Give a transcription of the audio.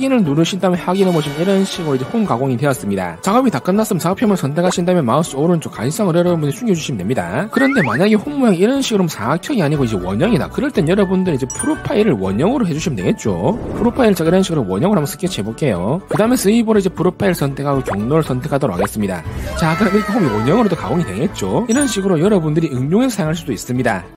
확인을 누르신 다음에 확인해보시면 이런 식으로 이제 홈 가공이 되었습니다. 작업이 다 끝났으면 작업표만 선택하신 다음에 마우스 오른쪽 가시성을 여러분들이 숨겨주시면 됩니다. 그런데 만약에 홈 모양이 이런 식으로 사각형이 아니고 이제 원형이다. 그럴 땐 여러분들이 이제 프로파일을 원형으로 해주시면 되겠죠. 프로파일 제가 이런 식으로 원형으로 한번 스케치해볼게요. 그 다음에 스위버로 이제 프로파일 선택하고 경로를 선택하도록 하겠습니다. 자, 그럼 이렇게 홈이 원형으로도 가공이 되겠죠. 이런 식으로 여러분들이 응용해서 사용할 수도 있습니다.